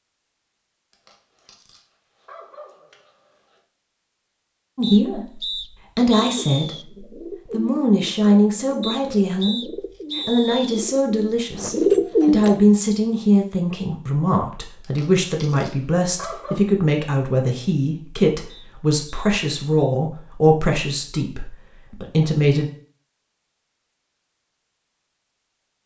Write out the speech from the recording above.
Here. And I said, "The moon is shining so brightly, Ellen, and the night is so delicious, that I have been sitting here thinking," remarked that he wished that he might be blessed if he could make out whether he, Kit, was precious raw or precious deep, but intimated